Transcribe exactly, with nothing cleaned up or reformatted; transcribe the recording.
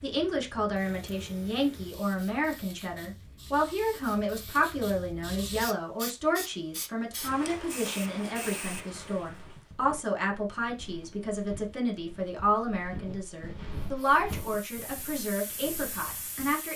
The English called our imitation Yankee or American cheddar, while here at home it was popularly known as yellow or store cheese from its prominent position in every country store. Also apple pie cheese because of its affinity for the all-American dessert. The large orchard of preserved apricots, and after